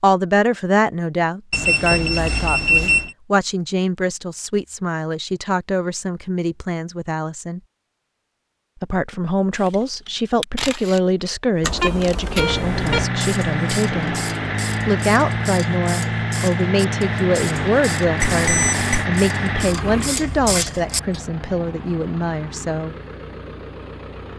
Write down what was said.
"All the better for that, no doubt," said Gardy Led thoughtfully, watching Jane Bristol's sweet smile as she talked over some committee plans with Allison. Apart from home troubles, she felt particularly discouraged in the educational task she had undertaken. "Look out," cried Nora, "or we may take you at your word, Will Carter, and make you pay $100 for that crimson pillow that you admire so."